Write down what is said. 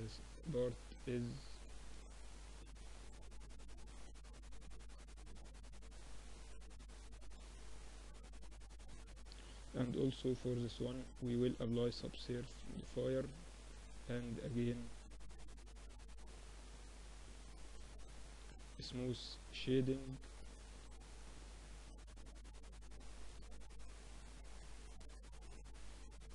dort is and also for this one we will apply subsurf modifier, and again smooth shading,